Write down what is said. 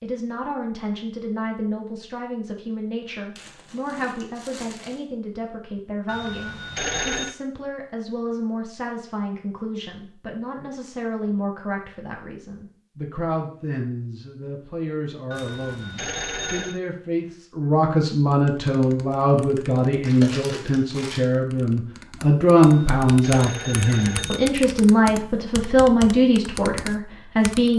It is not our intention to deny the noble strivings of human nature, nor have we ever done anything to deprecate their value. It is a simpler as well as a more satisfying conclusion, but not necessarily more correct for that reason. The crowd thins, the players are alone. In their faith's raucous monotone, loud with gaudy angels, pencil cherubim, a drum pounds out the hymn. Interest in life, but to fulfill my duties toward her, as being